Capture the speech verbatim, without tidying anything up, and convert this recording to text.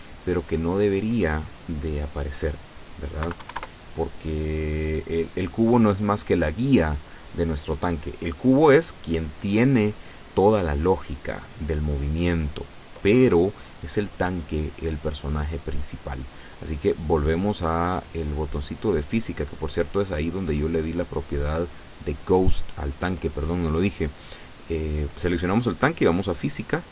pero que no debería de aparecer, ¿verdad? Porque el, el cubo no es más que la guía de nuestro tanque. El cubo es quien tiene toda la lógica del movimiento, pero es el tanque el personaje principal. Así que volvemos a el botoncito de física, que por cierto es ahí donde yo le di la propiedad de Ghost al tanque, perdón, no lo dije. Eh, seleccionamos el tanque y vamos a física